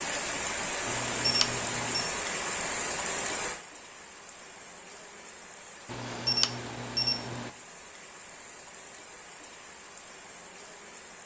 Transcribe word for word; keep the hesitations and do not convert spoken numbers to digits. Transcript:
(no speech)